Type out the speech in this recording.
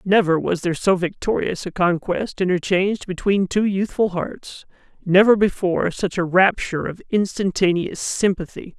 Never was there so victorious a conquest interchanged between two youthful hearts. Never before such a rapture of instantaneous sympathy